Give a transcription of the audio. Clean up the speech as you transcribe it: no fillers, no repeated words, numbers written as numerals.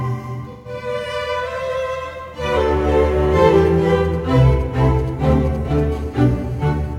(no speech)